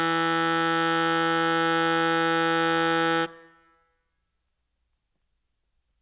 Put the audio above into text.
(no speech)